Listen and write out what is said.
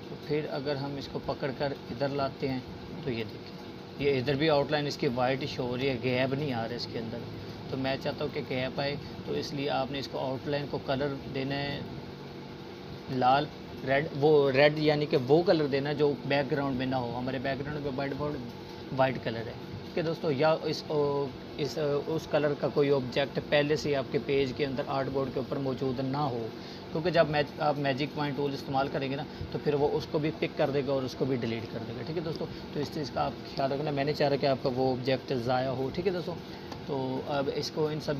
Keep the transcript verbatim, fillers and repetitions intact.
तो फिर अगर हम इसको पकड़कर इधर लाते हैं तो ये देखिए, ये इधर भी आउटलाइन इसकी वाइट शो हो रही है, गैप नहीं आ रहा इसके अंदर। तो मैं चाहता हूँ कि गैप आए, तो इसलिए आपने इसको आउटलाइन को कलर देना है लाल रेड, वो रेड यानी कि वो कलर देना जो बैकग्राउंड में ना हो। हमारे बैकग्राउंड में बाइट बोर्ड वाइट कलर है कि दोस्तों, या इस इस उस कलर का कोई ऑब्जेक्ट पहले से आपके पेज के अंदर आर्ट बोर्ड के ऊपर मौजूद ना हो, क्योंकि जब मैज आप मैजिक पॉइंट टूल इस्तेमाल करेंगे ना तो फिर वो उसको भी पिक कर देगा और उसको भी डिलीट कर देगा। ठीक है दोस्तों, तो इस चीज़ का आप ख्याल रखना। मैंने चाह रहा कि आपका वो ऑब्जेक्ट ज़ाया हो। ठीक है दोस्तों, तो अब इसको इन सब